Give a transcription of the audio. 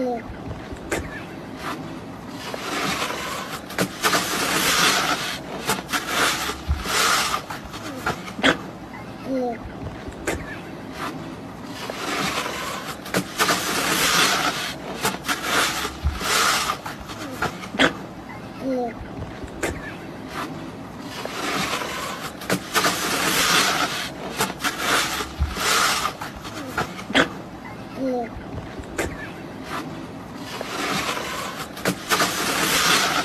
(no speech)